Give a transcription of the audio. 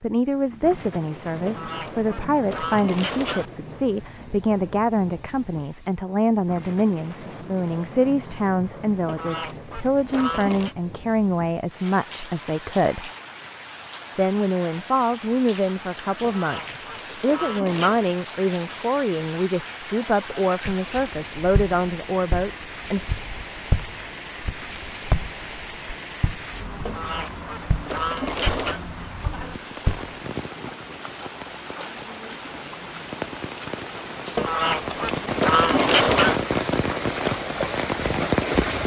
But neither was this of any service, for the pirates, finding few ships at sea, began to gather into companies and to land on their dominions, ruining cities, towns, and villages, pillaging, burning, and carrying away as much as they could. Then when the wind falls, we move in for a couple of months. It isn't really mining or even quarrying. We just scoop up ore from the surface, load it onto the ore boats, and